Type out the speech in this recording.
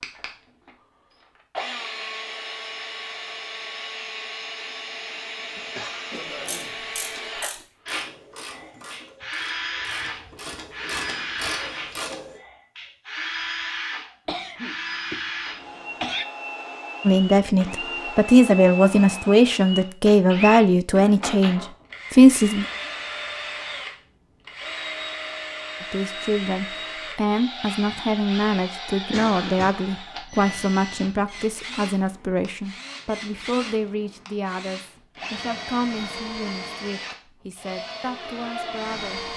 Indefinite, but Isabel was in a situation that gave a value to any change. Finch's to his children, and as not having managed to ignore the ugly quite so much in practice as in aspiration. But before they reached the others, "We shall come in soon, Street," he said. "Stop once per hour."